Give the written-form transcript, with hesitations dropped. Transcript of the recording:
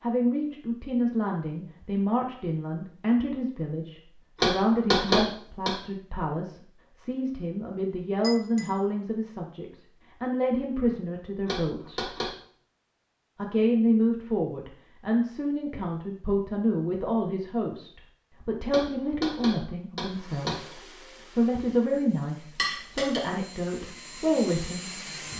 Having reached Utina's landing, they marched inland, entered his village, surrounded his mud plastered palace, seized him amid the yells and howlings of his subjects, and led him prisoner to their boats. Again they moved forward, and soon encountered Potanu with all his host, but tells me little or nothing of themselves. Her letters are very nice, so is the anecdote, well written.